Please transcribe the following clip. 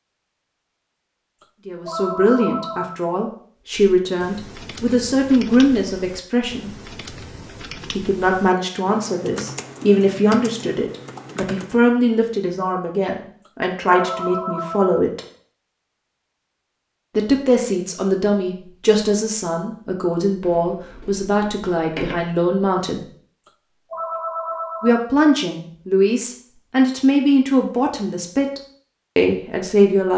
India was so brilliant, after all, she returned, with a certain grimness of expression. He could not manage to answer this, even if he understood it, but he firmly lifted his arm again and tried to make me follow it. They took their seats on the dummy just as the sun, a golden ball, was about to glide behind Lone Mountain. "We are plunging, Louise, and it may be into a bottomless pit," and save your life.